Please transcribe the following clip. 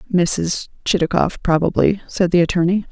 Mrs. Chitakov, probably, said the attorney.